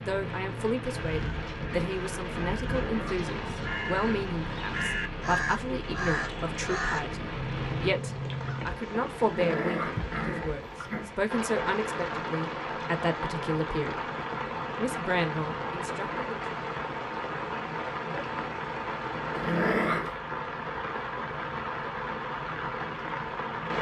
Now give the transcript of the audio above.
though I am fully persuaded that he was some fanatical enthusiast, well-meaning perhaps, but utterly ignorant of true piety. Yet I could not forbear weeping at his words, spoken so unexpectedly at that particular period. Miss Branwell instructed the